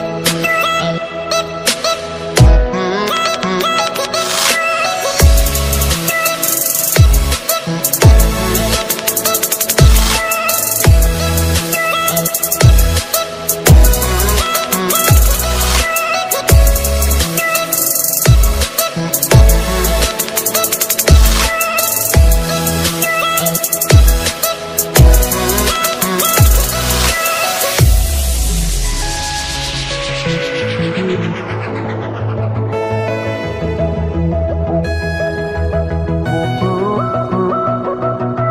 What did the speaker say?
(no speech)